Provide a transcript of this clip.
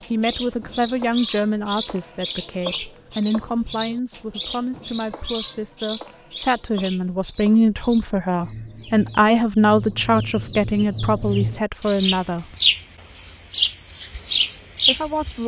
He met with a clever young German artist at the Cape, and in compliance with a promise to my poor sister, sat to him and was bringing it home for her, and I have now the charge of getting it properly set for another. If I was